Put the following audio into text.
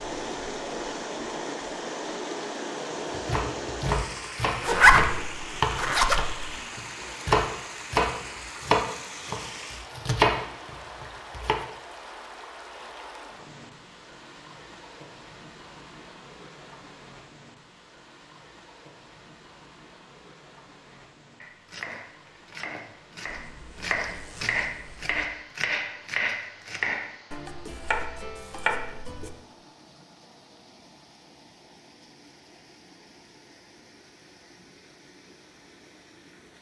(no speech)